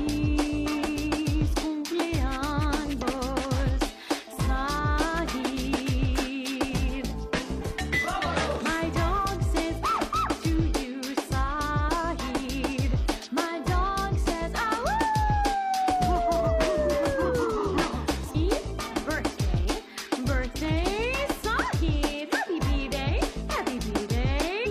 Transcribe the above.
(no speech)